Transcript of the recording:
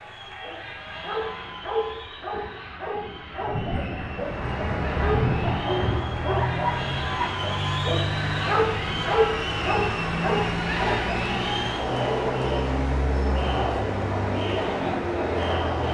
(no speech)